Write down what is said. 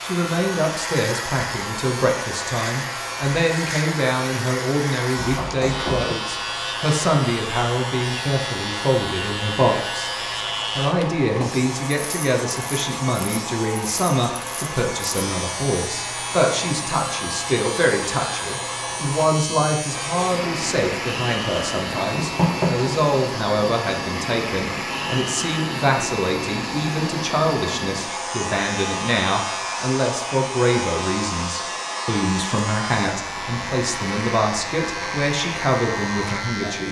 She remained upstairs packing until breakfast time, and then came down in her ordinary weekday clothes, her Sunday apparel being carefully folded in her box. Her idea had been to get together sufficient money during the summer to purchase another horse. But she's touchy still, very touchy, and one's life is hardly safe behind her sometimes. A resolve, however, had been taken, and it seemed vacillating even to childishness to abandon it now, unless for graver reasons. Blooms from her hat and placed them in the basket, where she covered them with a handkerchief.